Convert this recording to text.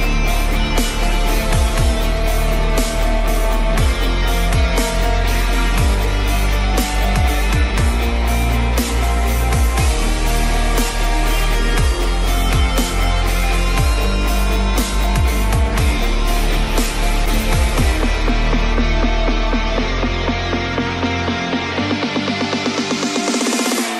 (no speech)